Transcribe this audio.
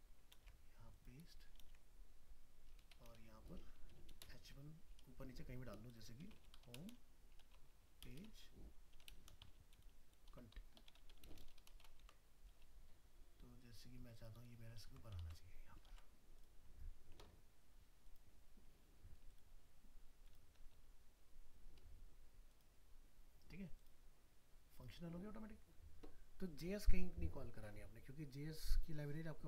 यहाँ पेस्ट और यहाँ पर H1 ऊपर नीचे कहीं भी डाल लो, जैसे कि होम पेज कंटेंट। तो जैसे कि मैं चाहता हूँ ये मेरा इसके ऊपर आना चाहिए यहाँ पर। ठीक है, फंक्शनल हो गया ऑटोमेटिक। तो JS कहीं नहीं कॉल करानी आपने, क्योंकि JS की लाइब्रेरी आपको